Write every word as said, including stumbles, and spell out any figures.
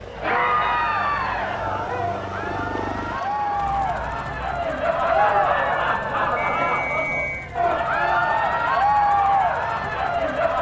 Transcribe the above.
(no speech)